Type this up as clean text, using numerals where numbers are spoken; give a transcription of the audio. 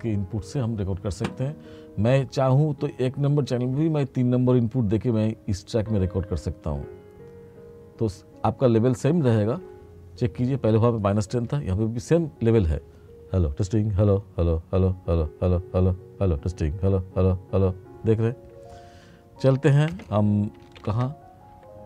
के इनपुट से हम रिकॉर्ड कर सकते हैं। मैं चाहूँ तो 1 नंबर चैनल में भी मैं 3 नंबर इनपुट देके मैं इस ट्रैक में रिकॉर्ड कर सकता हूँ। तो आपका लेवल सेम रहेगा, चेक कीजिए। पहले वहाँ पे -10 था, यहाँ पे भी सेम लेवल है। Hello testing, hello hello hello hello hello hello hello testing, hello hello hello, देख रहे हैं। चलते हैं हम कहाँ,